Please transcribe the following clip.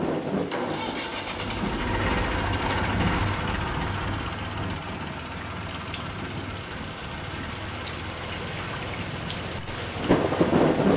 (no speech)